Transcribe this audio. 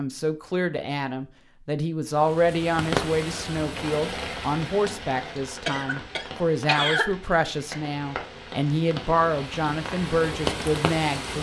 so clear to Adam that he was already on his way to Snowfield, on horseback this time, for his hours were precious now, and he had borrowed Jonathan Burge's good nag for